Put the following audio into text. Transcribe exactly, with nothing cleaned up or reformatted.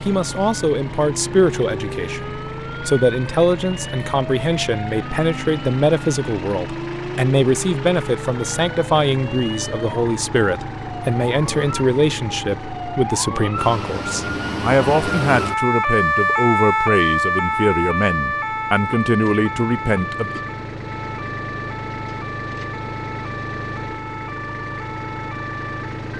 He must also impart spiritual education, so that intelligence and comprehension may penetrate the metaphysical world, and may receive benefit from the sanctifying breeze of the Holy Spirit, and may enter into relationship with the Supreme Concourse. I have often had to repent of overpraise of inferior men, and continually to repent of the